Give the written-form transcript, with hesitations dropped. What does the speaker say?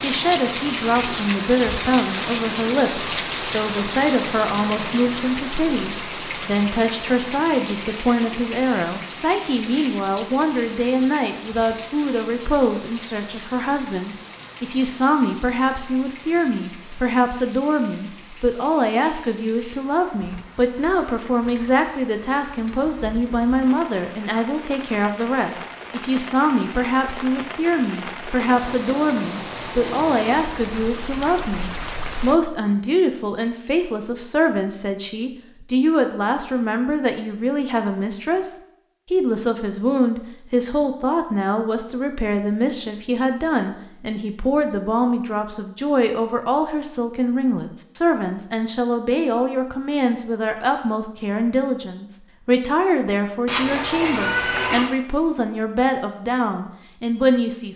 She shed a few drops from the bitter fountain over her lips, though the sight of her almost moved him to pity, then touched her side with the point of his arrow. Psyche meanwhile wandered day and night, without food or repose, in search of her husband. "If you saw me, perhaps you would fear me, perhaps adore me, but all I ask of you is to love me. But now perform exactly the task imposed on you by my mother, and I will take care of the rest. If you saw me, perhaps you would fear me, perhaps adore me, but all I ask of you is to love me." "Most undutiful and faithless of servants," said she, "do you at last remember that you really have a mistress?" Heedless of his wound, his whole thought now was to repair the mischief he had done, and he poured the balmy drops of joy over all her silken ringlets. "Servants, and shall obey all your commands with our utmost care and diligence. Retire therefore to your chamber, and repose on your bed of down, and when you see